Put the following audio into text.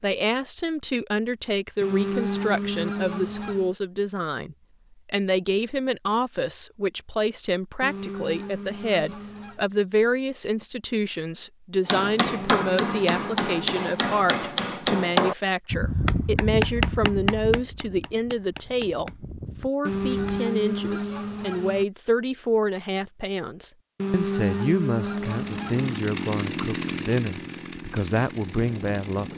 They asked him to undertake the reconstruction of the schools of design, and they gave him an office which placed him practically at the head of the various institutions designed to promote the application of art to manufacture. It measured from the nose to the end of the tail 4 feet 10 inches and weighed 34.5 pounds. Jim said, "You must count the things you're going to cook for dinner, because that will bring bad luck."